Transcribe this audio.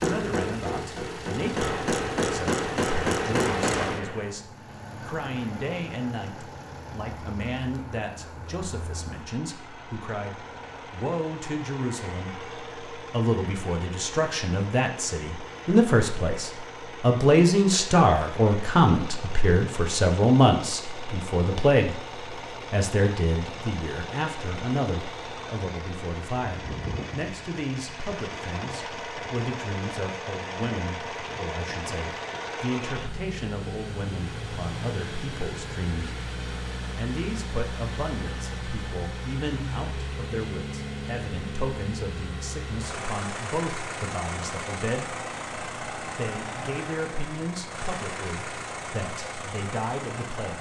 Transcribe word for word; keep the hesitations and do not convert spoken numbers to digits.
Another red thought, naked, so his ways, crying day and night, like a man that Josephus mentions, who cried, "Woe to Jerusalem," a little before the destruction of that city. In the first place, a blazing star or comet appeared for several months before the plague, as there did the year after another, a little before the fire. Next to these public things were the dreams of old women, or I should say, the interpretation of old women upon other people's dreams. And these put abundance of people even out of their wits, evident tokens of the sickness upon both the bodies that were dead. They gave their opinions publicly that they died of the plague.